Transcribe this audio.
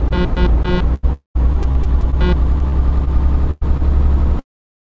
(no speech)